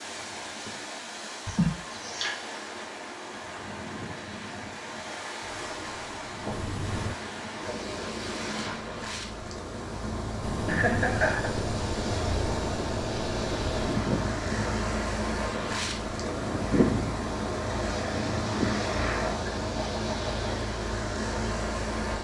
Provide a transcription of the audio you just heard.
(no speech)